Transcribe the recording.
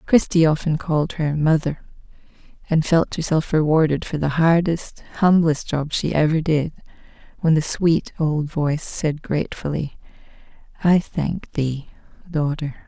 Christy often called her mother, and felt herself rewarded for the hardest, humblest job she ever did, when the sweet old voice said gratefully, "I thank thee, daughter."